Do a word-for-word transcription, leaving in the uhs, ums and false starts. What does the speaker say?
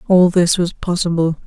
All this was possible